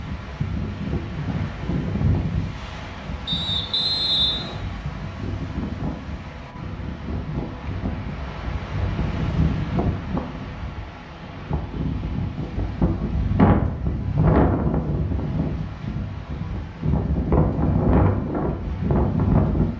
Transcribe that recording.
(no speech)